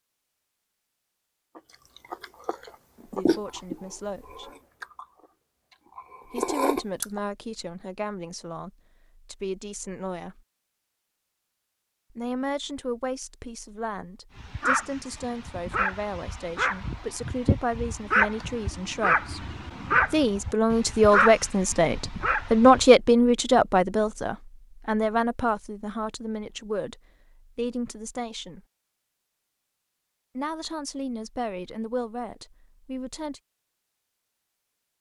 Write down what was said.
The fortune of Miss Loach. He's too intimate with Mariquita and her gambling salon to be a decent lawyer. They emerged into a waste piece of land, distant a stone's throw from the railway station, but secluded by reason of many trees and shrubs. These, belonging to the old Rexton estate, had not yet been rooted up by the builder, and there ran a path through the heart of the miniature wood, leading to the station. Now that Aunt Selina is buried and the will read, we return to